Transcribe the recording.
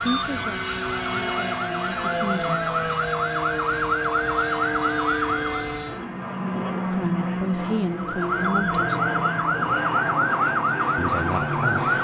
he and the Queen lamented. And I'm not a